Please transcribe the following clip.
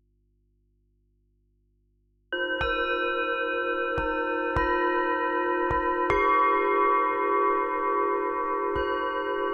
(no speech)